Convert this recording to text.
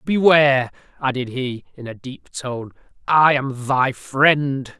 "Beware," added he, in a deep tone, "I am thy friend."